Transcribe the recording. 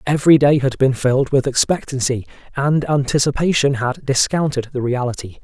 Every day had been filled with expectancy, and anticipation had discounted the reality.